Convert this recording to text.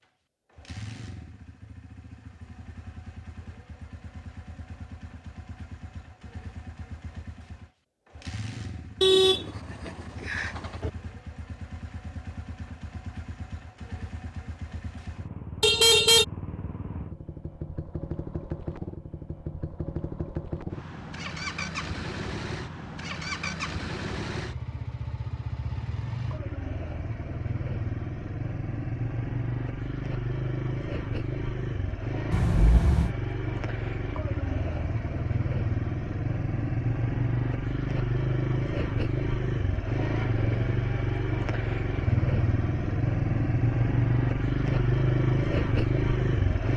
(no speech)